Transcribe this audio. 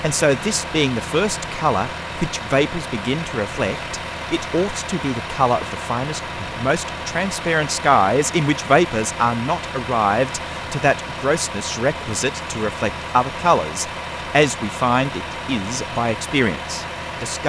And so this being the first colour which vapours begin to reflect, it ought to be the colour of the finest, most transparent skies in which vapours are not arrived to that grossness requisite to reflect other colours, as we find it is by experience.